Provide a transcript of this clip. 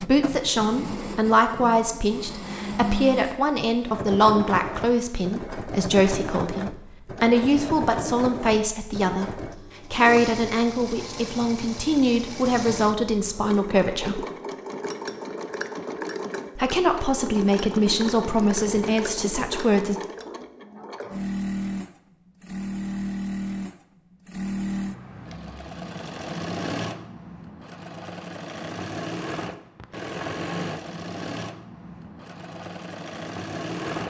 Boots that shone, and likewise pinched, appeared at one end of the long black clothes-pin, as Josie called him, and a youthful but solemn face at the other, carried at an angle which, if long continued, would have resulted in spinal curvature. I cannot possibly make admissions or promises in answer to such words as